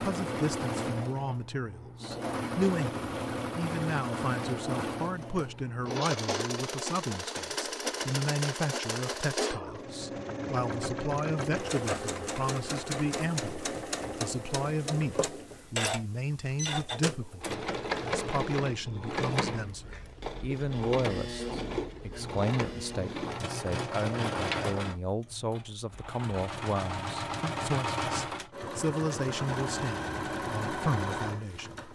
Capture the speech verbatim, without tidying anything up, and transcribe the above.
because of distance from raw materials. New England even now finds herself hard pushed in her rivalry with the southern states in the manufacture of textiles. While the supply of vegetable food promises to be ample, the supply of meat will be maintained with difficulty as population becomes denser. Even royalists exclaim that the state is safe only by calling the old soldiers of the Commonwealth to arms. Sources: civilization will stand on a firm foundation.